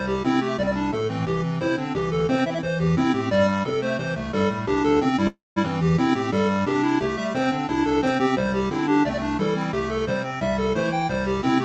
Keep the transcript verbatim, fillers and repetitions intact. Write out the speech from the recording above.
(no speech)